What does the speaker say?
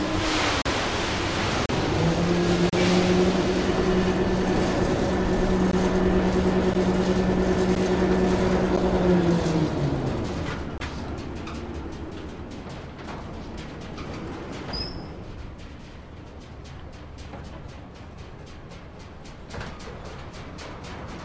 (no speech)